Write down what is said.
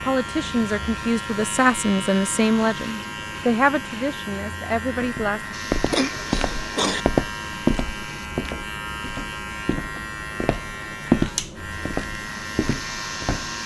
Politicians are confused with assassins in the same legend. They have a tradition as to everybody's last...